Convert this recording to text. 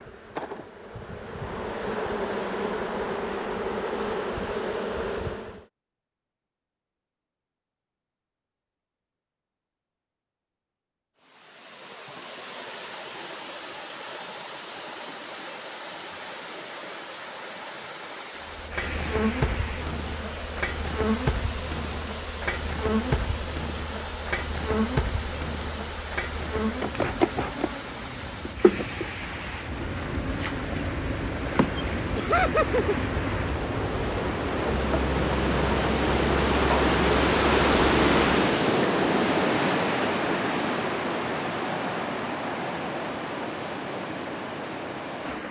(no speech)